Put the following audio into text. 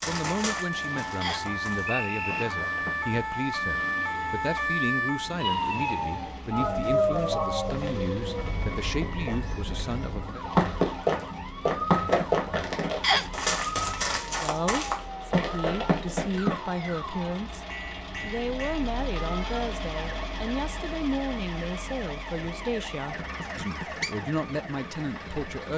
From the moment when she met Ramesses in the valley of the desert, he had pleased her. But that feeling grew silent immediately beneath the influence of the stunning news that the shapely youth was a son of a "Well," said he, deceived by her appearance. "They were married on Thursday, and yesterday morning they sailed for Eustatia." "Or do not let my tenant torture